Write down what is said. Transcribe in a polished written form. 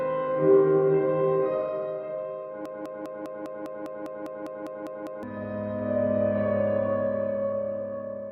(no speech)